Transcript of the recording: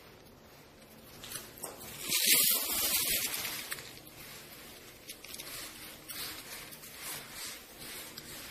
(no speech)